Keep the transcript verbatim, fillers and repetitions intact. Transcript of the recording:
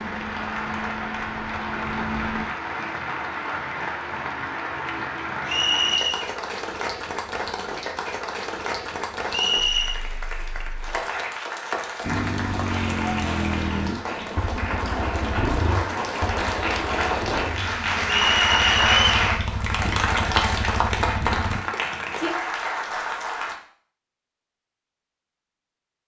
(no speech)